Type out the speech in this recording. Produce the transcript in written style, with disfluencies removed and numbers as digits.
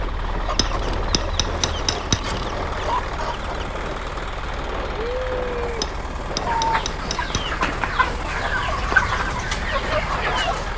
(no speech)